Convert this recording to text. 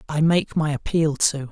I make my appeal to.